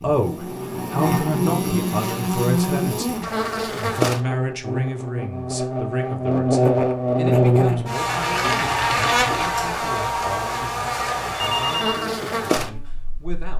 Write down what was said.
Oh, how can I not be ugly for eternity? For the marriage ring of rings, the ring of the return. And it becomes without